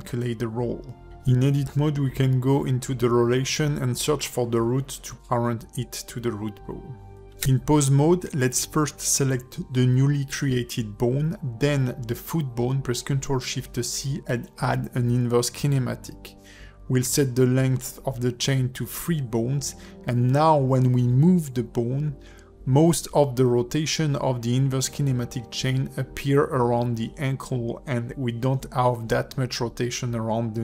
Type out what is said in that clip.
calculate the roll. In edit mode we can go into the relation and search for the root to parent it to the root bone. In pose mode, let's first select the newly created bone, then the foot bone, press Ctrl-Shift-C and add an inverse kinematic. We'll set the length of the chain to 3 bones, and now when we move the bone, most of the rotation of the inverse kinematic chain appear around the ankle and we don't have that much rotation around the